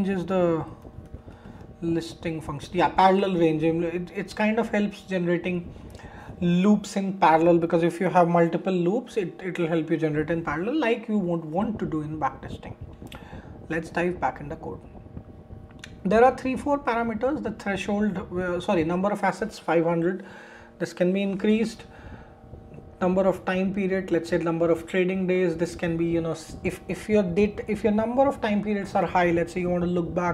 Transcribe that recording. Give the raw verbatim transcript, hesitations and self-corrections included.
is the listing function. Yeah, parallel ranging. It, it's kind of helps generating loops in parallel, because if you have multiple loops, it, it will help you generate in parallel like you won't want to do in backtesting. Let's dive back in the code. There are three, four parameters. The threshold, uh, sorry, number of assets five hundred. This can be increased. Number of time period, let's say number of trading days. This can be, you know, if if your date, if your number of time periods are high, let's say you want to look back